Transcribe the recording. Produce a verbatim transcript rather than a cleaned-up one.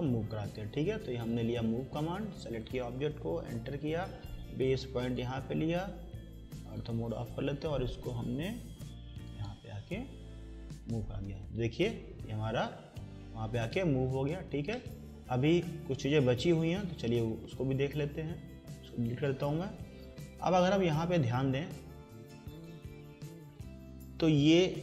Move कराते हैं। ठीक है, तो ये हमने लिया मूव कमांड, सेलेक्ट किया ऑब्जेक्ट को, एंटर किया, बेस पॉइंट यहाँ पे लिया, ऑर्थो मोड ऑफ कर लेते हैं और इसको हमने यहाँ पे आके मूव कर दिया। देखिए ये हमारा वहाँ पे आके मूव हो गया। ठीक है, अभी कुछ चीज़ें बची हुई हैं तो चलिए उसको भी देख लेते हैं। उसको डिलीट करता हूँ मैं। अब अगर हम यहाँ पे ध्यान दें तो ये